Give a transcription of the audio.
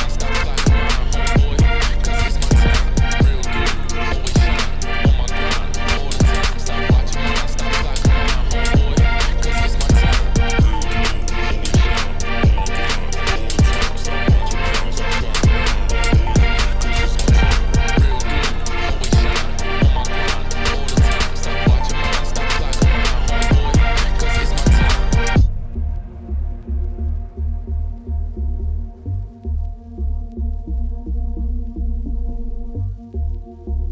(no speech)